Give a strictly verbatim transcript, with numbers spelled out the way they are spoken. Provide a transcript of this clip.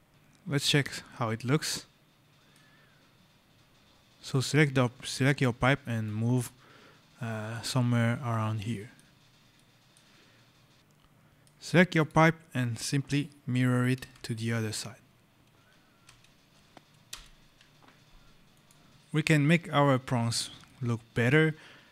Let's check how it looks. So select the select your pipe and move uh, somewhere around here. Select your pipe and simply mirror it to the other side. We can make our prongs look better